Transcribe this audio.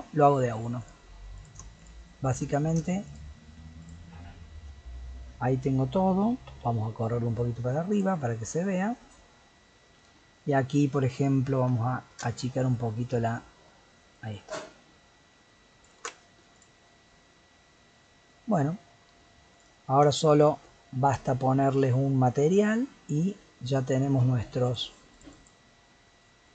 lo hago de a uno. Básicamente ahí tengo todo. Vamos a correrlo un poquito para arriba para que se vea. Y aquí, por ejemplo, vamos a achicar un poquito la... Ahí está. Bueno, ahora solo basta ponerles un material y ya tenemos nuestros